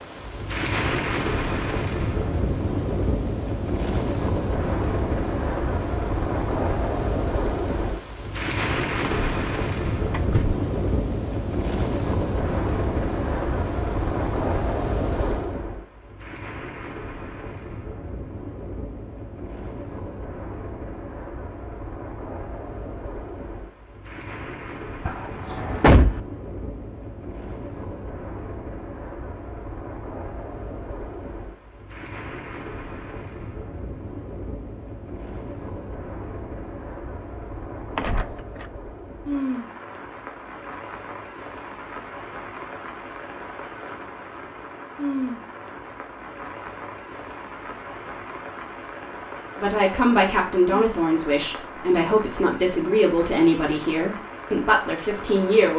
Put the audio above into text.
But I come by Captain Donithorn's wish, and I hope it's not disagreeable to anybody here. Butler 15 years.